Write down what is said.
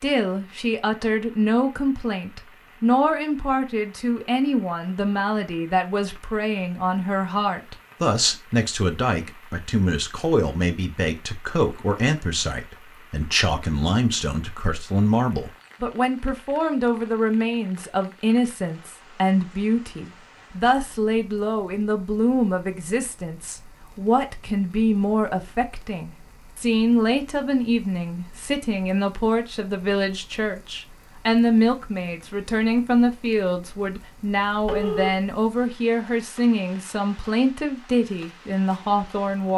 Still she uttered no complaint, nor imparted to anyone the malady that was preying on her heart. Thus, next to a dike, bituminous coal may be baked to coke or anthracite, and chalk and limestone to crystalline marble. But when performed over the remains of innocence and beauty, thus laid low in the bloom of existence, what can be more affecting? Seen late of an evening, sitting in the porch of the village church, and the milkmaids returning from the fields would now and then overhear her singing some plaintive ditty in the hawthorn water.